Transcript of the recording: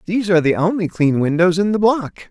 These are the only clean windows in the block.